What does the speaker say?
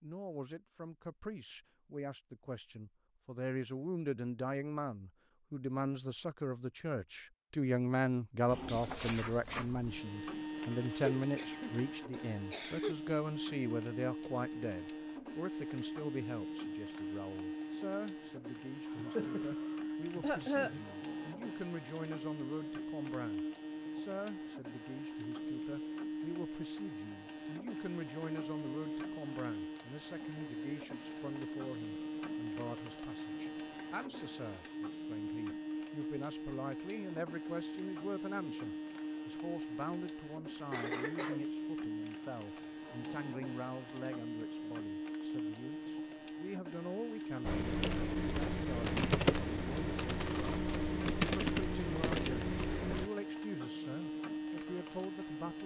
nor was it from caprice we asked the question, for there is a wounded and dying man who demands the succour of the church." 2 young men galloped off in the direction mentioned, and in 10 minutes reached the inn. "Let us go and see whether they are quite dead, or if they can still be helped," suggested Raoul. "Sir," said De Guiche to his tutor, "we will precede you, and you can rejoin us on the road to Cambrin." "Sir," said De Guiche to his tutor, "we will precede you, and you can rejoin us on the road to Cambrin." In a second, De Guiche had sprung before him and barred his passage. "Answer, sir," exclaimed he. "You've been asked politely, and every question is worth an answer." His horse bounded to one side, losing its footing, and fell, entangling Raoul's leg under its body. Said the youths, "We have done all we can." "You will excuse us, sir, but we are told that the battle